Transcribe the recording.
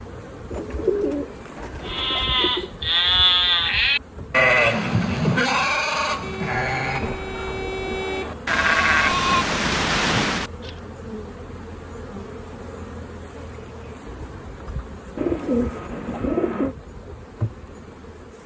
(no speech)